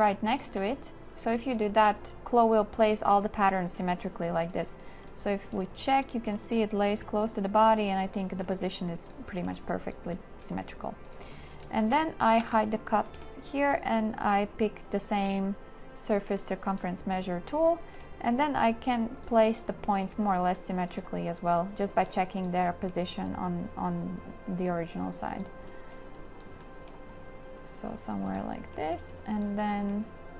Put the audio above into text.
right next to it. So if you do that, Clo will place all the patterns symmetrically like this. So if we check, you can see it lays close to the body, and I think the position is pretty much perfectly symmetrical. And then I hide the cups here, and I pick the same surface circumference measure tool, and then I can place the points more or less symmetrically as well, just by checking their position on the original side. So somewhere like this, and then